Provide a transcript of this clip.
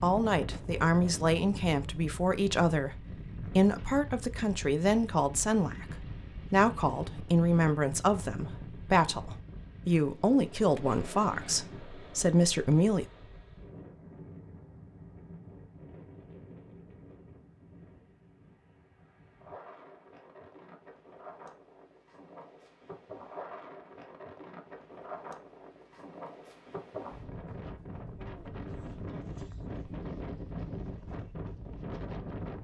All night the armies lay encamped before each other in a part of the country then called Senlac, now called, in remembrance of them, Battle. "You only killed one fox," said Mr. Emelius.